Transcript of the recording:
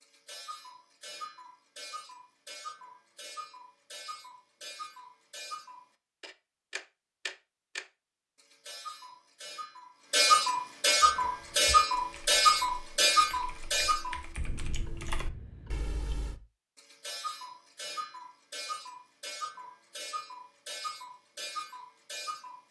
(no speech)